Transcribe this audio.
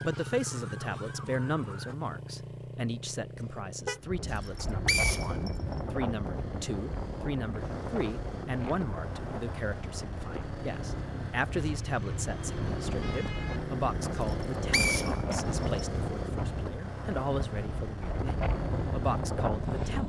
But the faces of the tablets bear numbers or marks, and each set comprises 3 tablets numbered 1, 3 numbered 2, 3 numbered 3, and 1 marked with a character signifying yes. After these tablet sets have been distributed, a box called the tablet box is placed before the first player, and all is ready for the real game. A box called the tablet